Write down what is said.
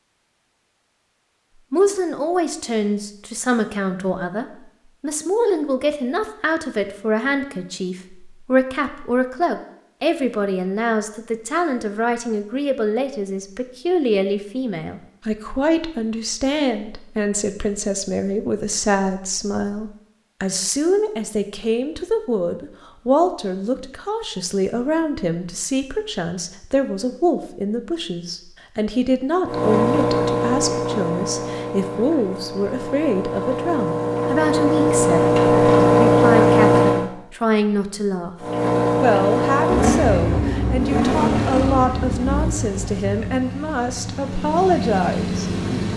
Muslin always turns to some account or other. Miss Moreland will get enough out of it for a handkerchief, or a cap, or a cloak. Everybody allows that the talent of writing agreeable letters is peculiarly female. I quite understand, answered Princess Mary with a sad smile. As soon as they came to the wood, Walter looked cautiously around him to see perchance there was a wolf in the bushes, and he did not omit to ask Jonas if wolves were afraid of a drum. About a week, sir, replied Catherine, trying not to laugh. Well, have it so, and you talked a lot of nonsense to him and must apologize.